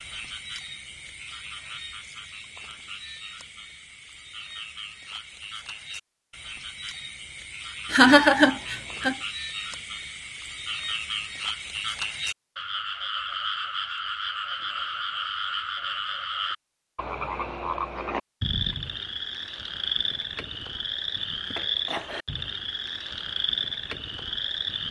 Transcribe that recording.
(no speech)